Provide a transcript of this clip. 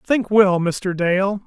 Think well, Mr. Dale.